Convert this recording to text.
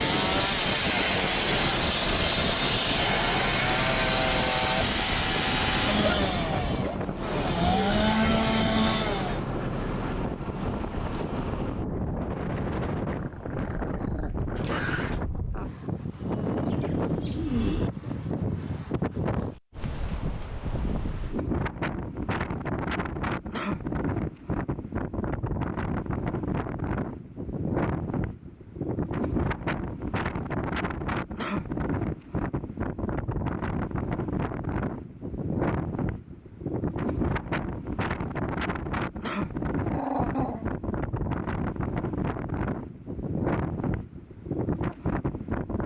(no speech)